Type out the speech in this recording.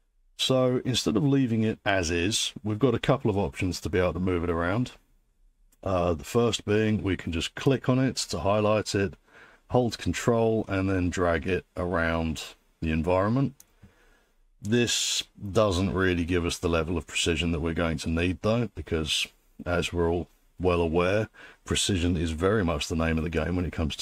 So instead of leaving it as is, we've got a couple of options to be able to move it around. The first being we can just click on it to highlight it, hold Control, and then drag it around the environment. This doesn't really give us the level of precision that we're going to need though, because as we're all well aware, precision is very much the name of the game when it comes